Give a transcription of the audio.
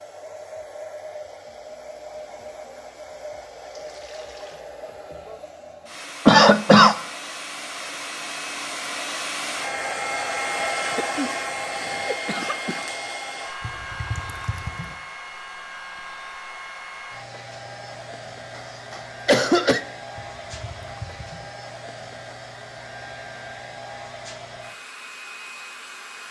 (no speech)